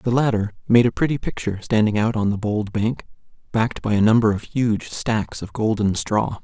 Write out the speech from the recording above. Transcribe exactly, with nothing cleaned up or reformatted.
The latter made a pretty picture standing out on the bold bank, backed by a number of huge stacks of golden straw.